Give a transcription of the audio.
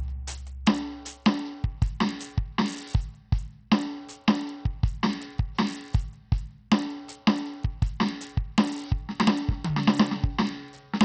(no speech)